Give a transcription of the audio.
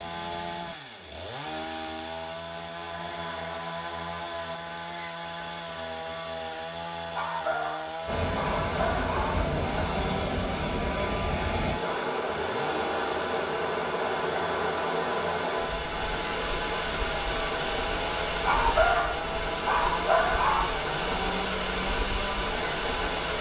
(no speech)